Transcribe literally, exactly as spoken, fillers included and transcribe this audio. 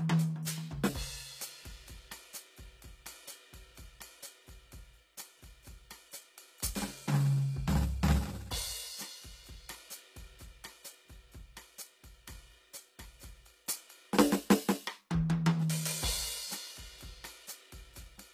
(no speech)